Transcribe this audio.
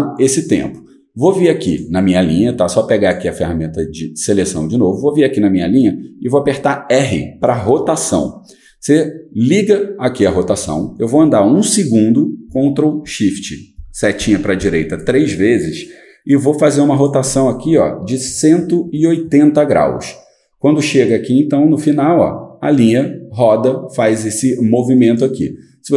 esse tempo. Vou vir aqui na minha linha, tá? Só pegar aqui a ferramenta de seleção de novo. Vou vir aqui na minha linha e vou apertar R para rotação. Você liga aqui a rotação. Eu vou andar 1 segundo, Ctrl Shift, setinha para a direita 3 vezes e vou fazer uma rotação aqui, ó, de 180 graus. Quando chega aqui, então, no final, ó, a linha roda, faz esse movimento aqui.